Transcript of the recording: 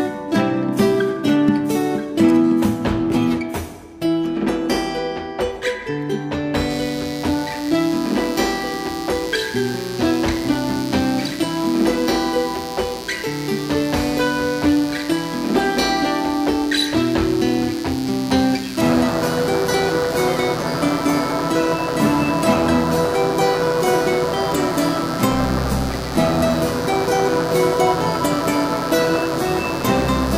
(no speech)